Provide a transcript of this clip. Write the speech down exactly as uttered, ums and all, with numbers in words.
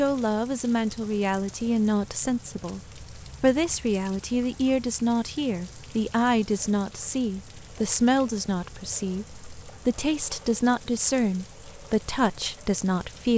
show love as a mental reality and not sensible. For this reality the ear does not hear, the eye does not see, the smell does not perceive, the taste does not discern, the touch does not feel.